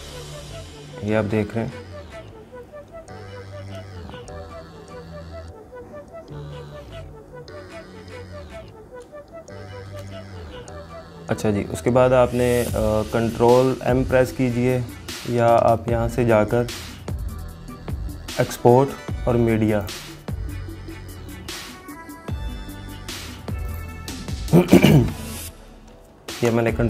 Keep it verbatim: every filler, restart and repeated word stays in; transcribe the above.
ये आप देख रहे हैं, अच्छा जी। उसके बाद आपने कंट्रोल एम प्रेस कीजिए या आप यहाँ से जाकर एक्सपोर्ट और मीडिया, ये मैंने कंट्रोल